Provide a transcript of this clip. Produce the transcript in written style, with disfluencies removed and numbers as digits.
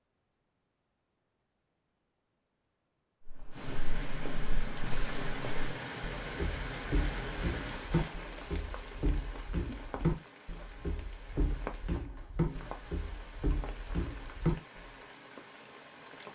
(no speech)